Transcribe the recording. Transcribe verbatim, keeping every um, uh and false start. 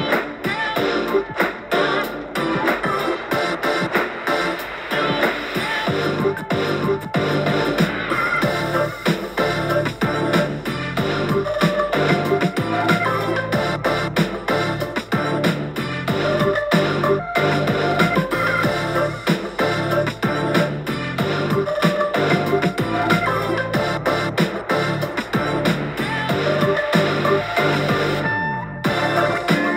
(no speech)